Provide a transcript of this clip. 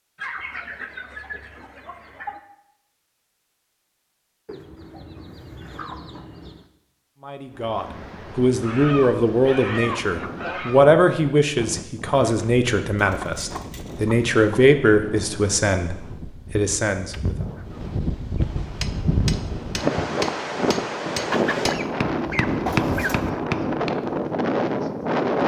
Mighty God, who is the ruler of the world of nature, whatever he wishes, he causes nature to manifest. The nature of vapor is to ascend. It ascends without.